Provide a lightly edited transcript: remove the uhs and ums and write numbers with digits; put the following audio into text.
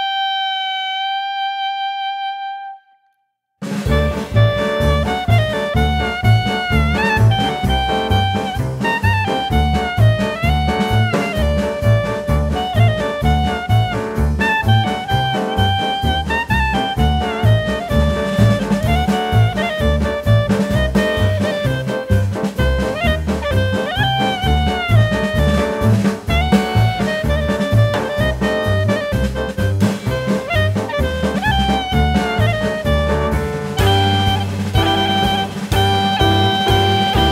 (no speech)